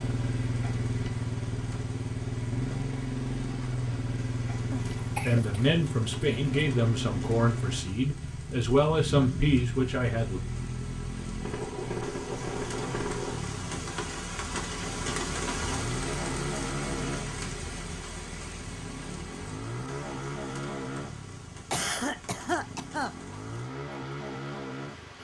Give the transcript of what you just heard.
And the men from Spain gave them some corn for seed, as well as some peas which I had.